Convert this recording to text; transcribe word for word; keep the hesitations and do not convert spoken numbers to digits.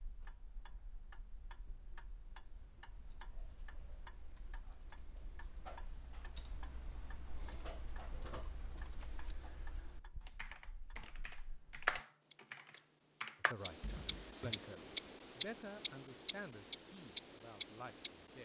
Right. Well, correct. Better understand the key about life and death.